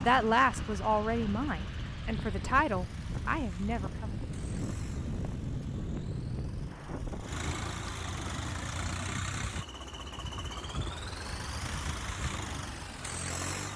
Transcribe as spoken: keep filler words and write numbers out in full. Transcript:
That last was already mine, and for the title, I have never come.